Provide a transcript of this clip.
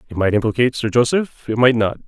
It might implicate Sir Joseph, it might not.